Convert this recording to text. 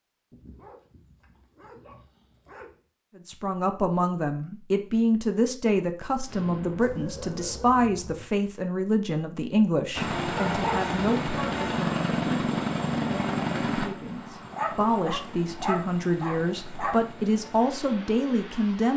had sprung up among them, it being to this day the custom of the Britons to despise the faith and religion of the English, and to have no part with them. Abolished these 200 years, but it is also daily condemned